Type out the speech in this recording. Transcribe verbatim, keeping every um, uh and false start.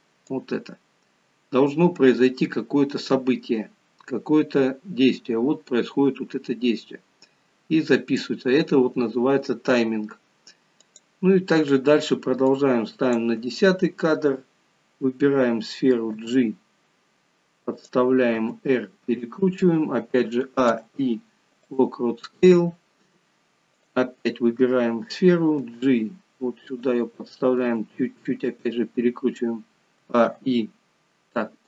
вот это. Должно произойти какое-то событие, какое-то действие. Вот происходит вот это действие. И записывается. Это вот называется тайминг. Ну и также дальше продолжаем. Ставим на десятый кадр. Выбираем сферу G. Подставляем R. Перекручиваем. Опять же A и Lock Rod Scale. Опять выбираем сферу G. Вот сюда ее подставляем. Чуть-чуть опять же перекручиваем A и. Так,